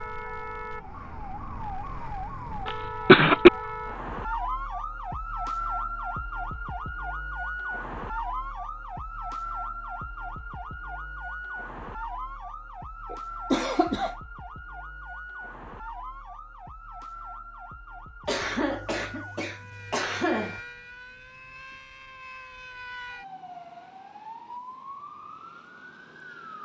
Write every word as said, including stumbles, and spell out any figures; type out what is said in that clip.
(no speech)